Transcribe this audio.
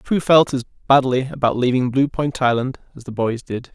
Prue felt as badly about leaving Blue Point Island as the boys did.